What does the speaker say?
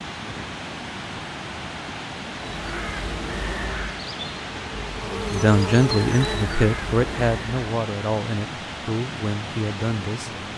Down gently into the pit, for it had no water at all in it, who, when he had done this,